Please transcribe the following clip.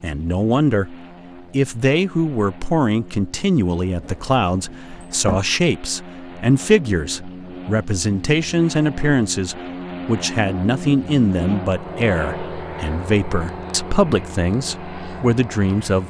And no wonder. If they who were poring continually at the clouds saw shapes and figures, representations and appearances which had nothing in them but air and vapor, public things were the dreams of